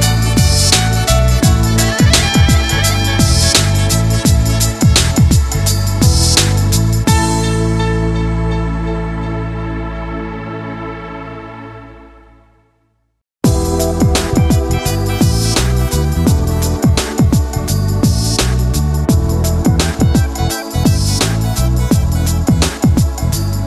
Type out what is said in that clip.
(no speech)